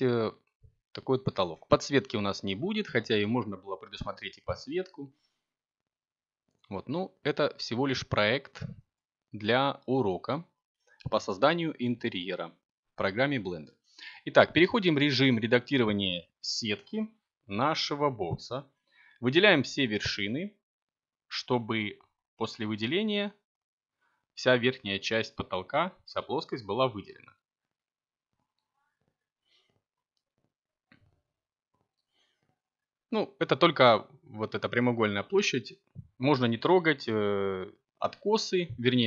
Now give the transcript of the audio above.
такой вот потолок. Подсветки у нас не будет, хотя и можно было предусмотреть и подсветку. Вот, ну, это всего лишь проект для урока по созданию интерьера в программе Blender. Итак, переходим в режим редактирования сетки нашего бокса. Выделяем все вершины, чтобы после выделения вся верхняя часть потолка, вся плоскость была выделена. Ну, это только вот эта прямоугольная площадь. Можно не трогать откосы, вернее,